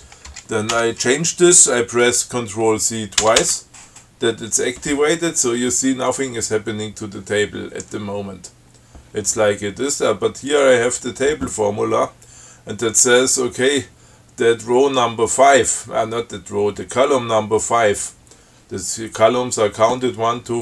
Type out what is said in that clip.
Then I change this, I press Ctrl+C twice, that it's activated, so you see nothing is happening to the table at the moment. It's like it is there, but here I have the table formula, and that says, okay, that row number 5, not that row, the column number 5. The columns are counted 1, 2,